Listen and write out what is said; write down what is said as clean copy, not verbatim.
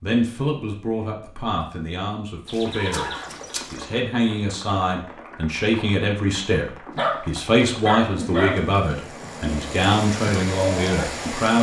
Then Philip was brought up the path in the arms of 4 bearers, his head hanging aside and shaking at every step, his face white as the wig above it, and his gown trailing along the earth. The crowd